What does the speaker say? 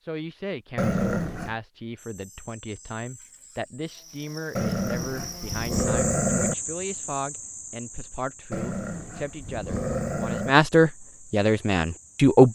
So you say, Council asked T for the 20th time, that this steamer is ever behind time, in which Phileas Fogg and Passepartout accept each other. One is master, the other is man. To